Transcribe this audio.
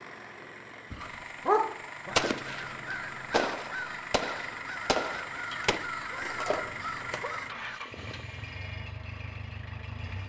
(no speech)